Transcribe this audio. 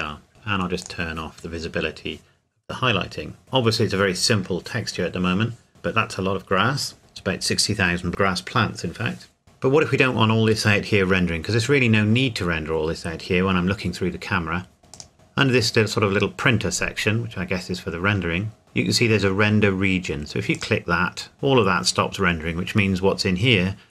and I'll just turn off the visibility of the highlighting. Obviously it's a very simple texture at the moment, but that's a lot of grass. It's about 60,000 grass plants in fact. But what if we don't want all this out here rendering? Because there's really no need to render all this out here when I'm looking through the camera. Under this sort of little printer section, which I guess is for the rendering, you can see there's a render region. So if you click that, all of that stops rendering, which means what's in here